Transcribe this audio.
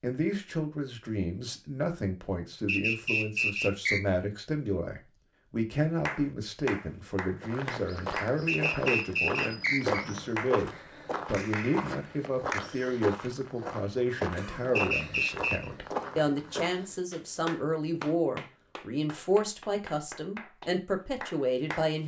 In these children's dreams, nothing points to the influence of such somatic stimuli. We cannot be mistaken, for the dreams are entirely intelligible and easy to survey. But we need not give up the theory of physical causation entirely on this account. On the chances of some early war, reinforced by custom and perpetuated by inheritance.